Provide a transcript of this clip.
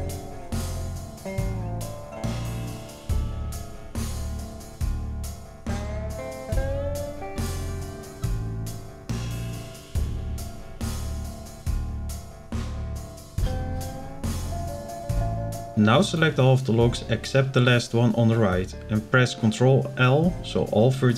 Now select all of the logs except the last one on the right and press Ctrl L so all 13